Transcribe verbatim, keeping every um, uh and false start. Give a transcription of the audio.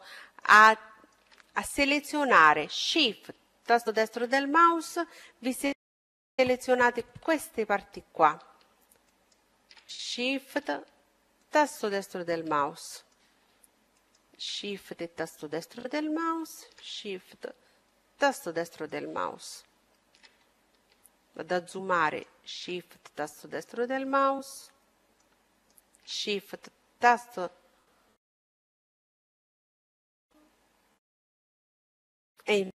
a, a selezionare Shift, tasto destro del mouse, vi selezionate queste parti qua. Shift, tasto destro del mouse. Shift e tasto destro del mouse, Shift, tasto destro del mouse. Vado a zoomare, Shift, tasto destro del mouse, Shift, tasto e